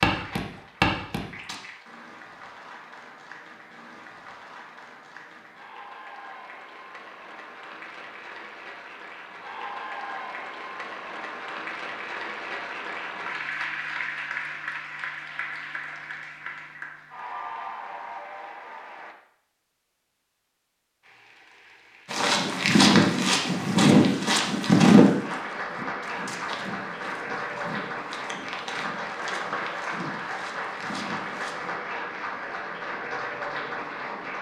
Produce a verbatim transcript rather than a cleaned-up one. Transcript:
(no speech)